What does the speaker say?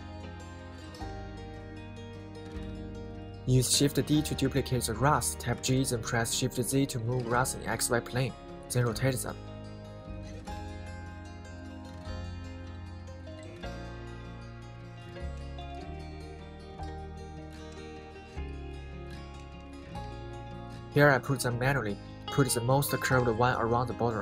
Use Shift-D to duplicate the rods, tap G, then press Shift-Z to move rods in XY plane, then rotate them. Here I put them manually. Put the most curved one around the border.